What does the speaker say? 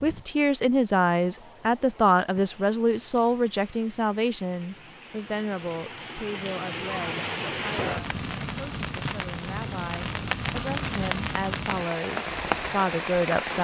With tears in his eyes at the thought of this resolute soul rejecting salvation, the venerable Pedro Avilés approaching the shuddering rabbi, addressed him as follows. His father girded up